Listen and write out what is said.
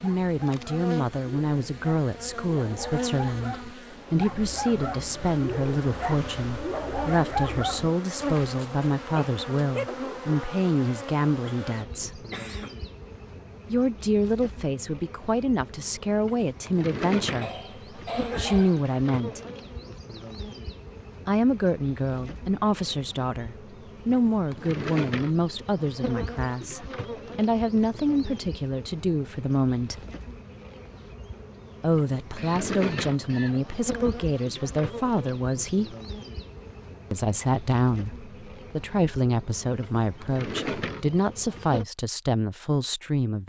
I married my dear mother when I was a girl at school in Switzerland, and he proceeded to spend her little fortune, left at her sole disposal by my father's will, in paying his gambling debts. Your dear little face would be quite enough to scare away a timid adventure." She knew what I meant. I am a Girton girl, an officer's daughter, no more a good woman than most others of my class, and I have nothing in particular to do for the moment. Oh, that placid old gentleman in the Episcopal gaiters was their father, was he? As I sat down, the trifling episode of my approach did not suffice to stem the full stream of